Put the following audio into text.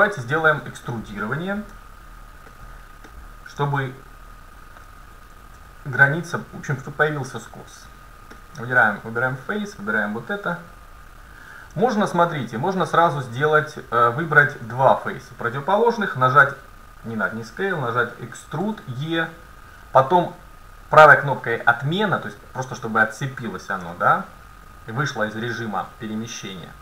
Давайте сделаем экструдирование, чтобы граница, в общем, чтобы появился скос. Выбираем Face, выбираем вот это. Можно, смотрите, можно сразу сделать, выбрать два фейса противоположных, нажать, не Scale, нажать Extrude E, потом правой кнопкой отмена, то есть просто чтобы отцепилось оно, да, и вышло из режима перемещения.